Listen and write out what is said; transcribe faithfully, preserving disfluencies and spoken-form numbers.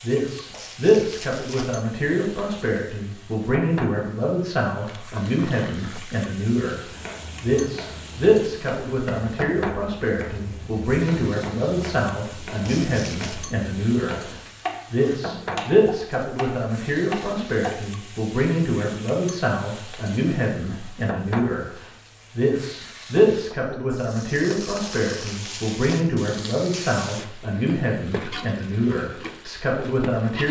This, this, coupled with our material prosperity, will bring into our beloved South a new heaven and a new earth. This, this, coupled with our material prosperity, will bring into our beloved South a new heaven and a new earth. This, this, coupled with our material prosperity, will bring into our beloved South a new heaven and a new earth. This, this, coupled with our material prosperity, will bring into our beloved South a new heaven and a new earth. Coupled with our material